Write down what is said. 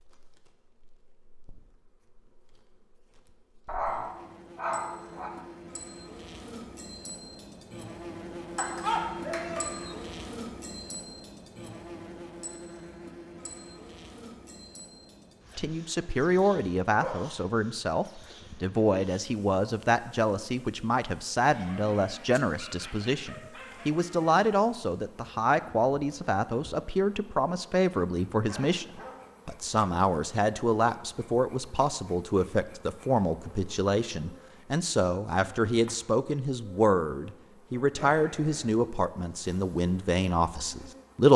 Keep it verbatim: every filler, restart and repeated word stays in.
Continued superiority of Athos over himself, devoid as he was of that jealousy which might have saddened a less generous disposition. He was delighted also that the high qualities of Athos appeared to promise favorably for his mission, but some hours had to elapse before it was possible to effect the formal capitulation, and so, after he had spoken his word, he retired to his new apartments in the Wind Vane offices.